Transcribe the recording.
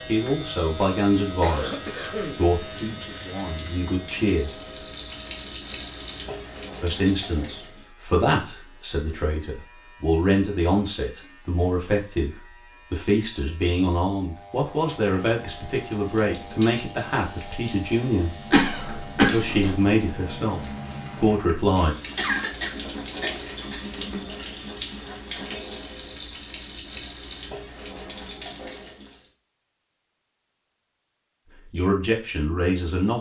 Here also by Gan's advice brought heaps of wine and good cheer. First instance. For that, said the traitor, will render the onset the more effective, the feasters being unarmed. What was there about this particular break to make it the hat of Peter Junior? Because she had made it herself, Ford replied. Your objection raises a novel